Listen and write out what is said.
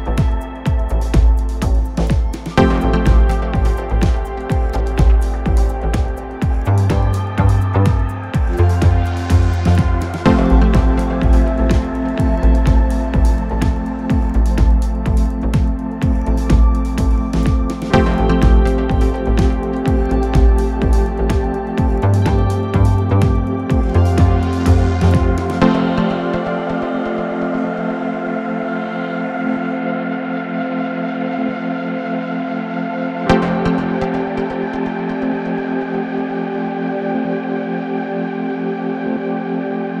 (no speech)